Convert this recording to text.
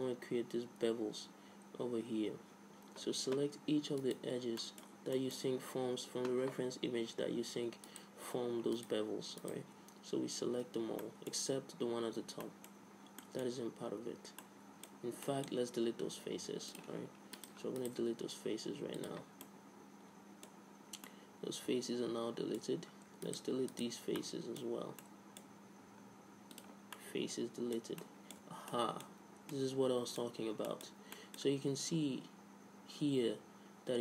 I want to create these bevels over here. So select each of the edges that you think forms from the reference image that you think form those bevels. Alright, so we select them all except the one at the top. That isn't part of it. In fact, let's delete those faces. Alright, so I'm going to delete those faces right now. Those faces are now deleted. Let's delete these faces as well. Faces deleted. Aha, this is what I was talking about. So you can see here